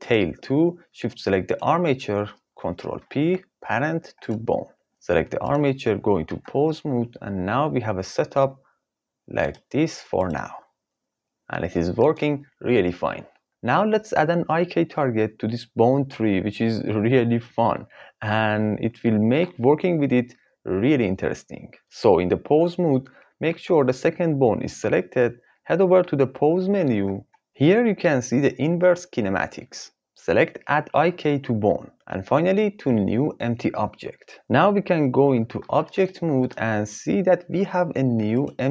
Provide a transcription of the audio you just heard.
tail to, shift select the armature, Control P, parent to bone. Select the armature, go into pose mode, and now we have a setup like this for now. And it is working really fine. Now let's add an IK target to this bone tree, which is really fun, and it will make working with it really interesting. So in the pose mode, make sure the second bone is selected, head over to the pose menu. Here you can see the inverse kinematics. Select add IK to bone, and finally to new empty object. Now we can go into object mode and see that we have a new